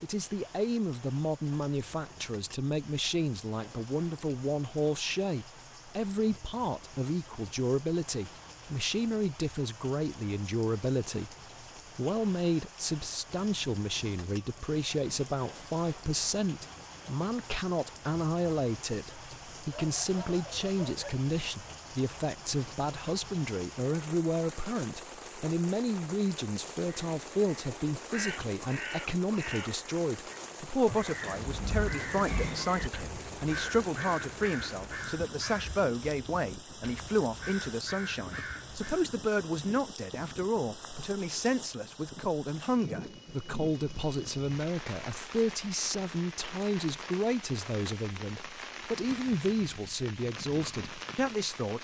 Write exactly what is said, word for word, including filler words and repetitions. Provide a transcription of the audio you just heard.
It is the aim of the modern manufacturers to make machines like the wonderful one-horse Shay, every part of equal durability. Machinery differs greatly in durability. Well-made, substantial machinery depreciates about five percent. Man cannot annihilate it. He can simply change its condition. The effects of bad husbandry are everywhere apparent, and in many regions fertile fields have been physically and economically destroyed. The poor butterfly was terribly frightened at the sight of him, and he struggled hard to free himself, so that the sash bow gave way, and he flew off into the sunshine. Suppose the bird was not dead after all, but only senseless with cold and hunger. The coal deposits of America are thirty-seven times as great as those of England, but even these will soon be exhausted. At this thought,